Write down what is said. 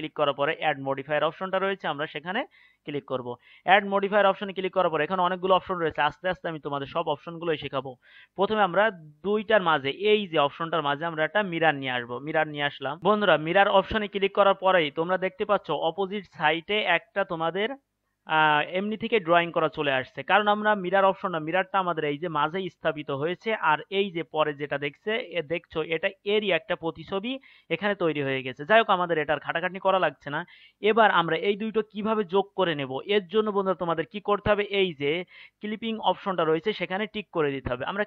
Click করার পরে add modifier অপশনটা রয়েছে, আমরা সেখানে ক্লিক করব। অ্যাড মডিফায়ার অপশনে ক্লিক করার পরে এখানে অনেকগুলো অপশন রয়েছে, আস্তে আস্তে আমি তোমাদের সব অপশনগুলোই শেখাবো। প্রথমে আমরা দুইটার মাঝে, এই যে অপশনটার মাঝে আমরা একটা মিরর নিয়ে আসবো। মিরর নিয়ে আসলাম। বন্ধুরা মিরর অপশনে ক্লিক করার পরেই তোমরা দেখতে পাচ্ছ অপোজিট সাইডে একটা তোমাদের এমনি থেকে ড্রয়িং করা চলে আসছে, কারণ আমরা মিরর অপশন না, মিররটা আমাদের এই যে মাঝে স্থাপিত হয়েছে। আর এই যে পরে যেটা দেখছো এটা এরই একটা প্রতিছবি এখানে তৈরি হয়ে গেছে। যাই হোক আমাদের এটার খাটাখাটনি করা লাগছে না। এবার আমরা এই দুইটো কিভাবে যোগ করে নেব, এর জন্য বন্ধুরা তোমাদের কি করতে হবে, এই যে ক্লিপিং অপশনটা রয়েছে সেখানে টিক করে দিতে হবে। আমরা